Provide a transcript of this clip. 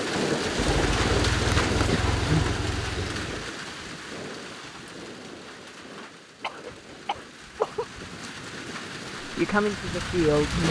You come into the field